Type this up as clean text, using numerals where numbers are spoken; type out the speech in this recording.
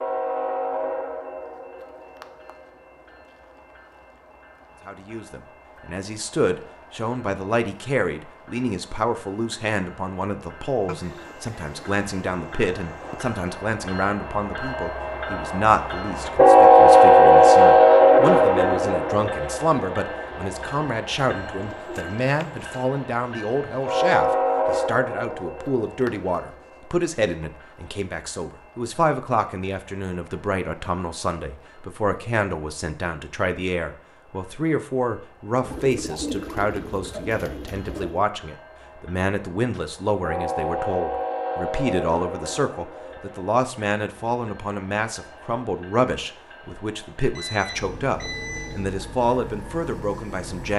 How to use them, and as he stood, shown by the light he carried, leaning his powerful loose hand upon one of the poles, and sometimes glancing down the pit, and sometimes glancing around upon the people, he was not the least conspicuous figure in the scene. One of the men was in a drunken slumber, but when his comrade shouted to him that a man had fallen down the old hell shaft, he started out to a pool of dirty water, put his head in it, and came back sober. It was 5 o'clock in the afternoon of the bright autumnal Sunday, before a candle was sent down to try the air, while 3 or 4 rough faces stood crowded close together, attentively watching it, the man at the windlass lowering as they were told, repeated all over the circle, that the lost man had fallen upon a mass of crumbled rubbish with which the pit was half choked up, and that his fall had been further broken by some